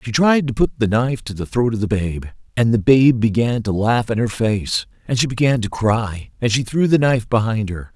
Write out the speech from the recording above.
She tried to put the knife to the throat of the babe, and the babe began to laugh in her face, and she began to cry, and she threw the knife behind her.